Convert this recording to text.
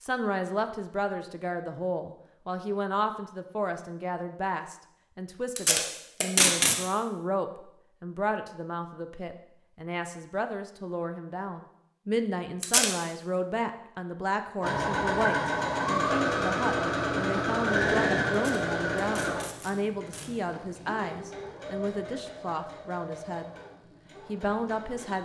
Sunrise left his brothers to guard the hole, while he went off into the forest and gathered bast, and twisted it, and made a strong rope, and brought it to the mouth of the pit, and asked his brothers to lower him down. Midnight and Sunrise rode back on the black horse with the white, and came to the hut, and they found their brother groaning on the ground, unable to see out of his eyes, and with a dishcloth round his head. He bound up his head